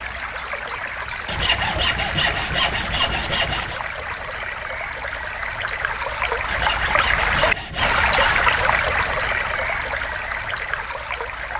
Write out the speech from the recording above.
(no speech)